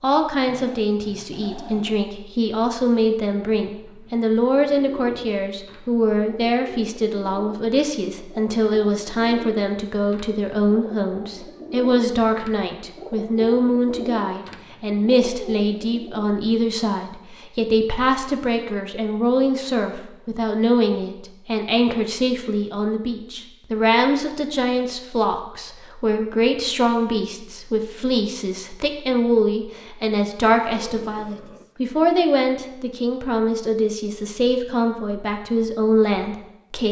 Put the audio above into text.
All kinds of dainties to eat and drink he also made them bring, and the lords and the courtiers who were there feasted along with Odysseus until it was time for them to go to their own homes. It was dark night, with no moon to guide, and mist lay deep on either side, yet they passed the breakers and rolling surf without knowing it, and anchored safely on the beach. The rams of the giants' flocks were great strong beasts, with fleeces thick and woolly and as dark as the violet. Before they went, the king promised Odysseus a safe convoy back to his own land.